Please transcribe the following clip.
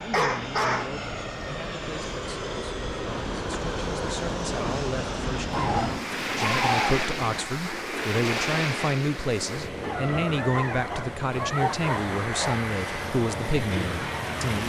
In the maze, we have the place footsteps. Instructions the servants had all left first came. Janet and the cook to Oxford, where they would try and find new places, and Nanny going back to the cottage near Tangri where her son lived, who was the pygmy man.